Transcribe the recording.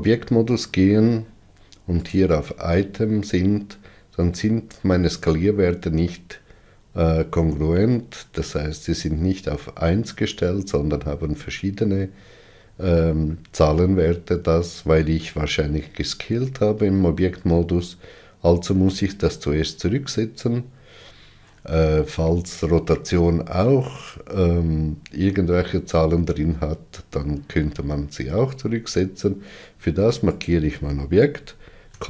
Objektmodus gehen und hier auf Item sind, dann sind meine Skalierwerte nicht kongruent, das heißt, sie sind nicht auf 1 gestellt, sondern haben verschiedene Zahlenwerte, das, weil ich wahrscheinlich geskillt habe im Objektmodus, also muss ich das zuerst zurücksetzen. Falls Rotation auch irgendwelche Zahlen drin hat, dann könnte man sie auch zurücksetzen. Für das markiere ich mein Objekt,